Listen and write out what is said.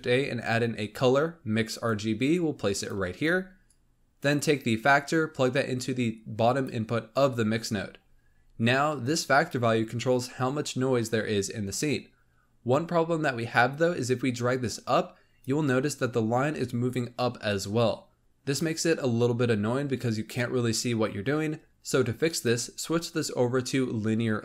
A and add in a color, mix RGB, we'll place it right here. Then take the factor, plug that into the bottom input of the mix node. Now this factor value controls how much noise there is in the scene. One problem that we have though is if we drag this up, you will notice that the line is moving up as well. This makes it a little bit annoying because you can't really see what you're doing. So to fix this, switch this over to linear